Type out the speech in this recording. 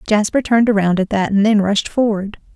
Jasper turned around at that and then rushed forward.